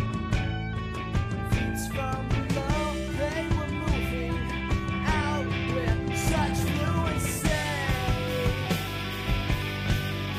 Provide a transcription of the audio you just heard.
(no speech)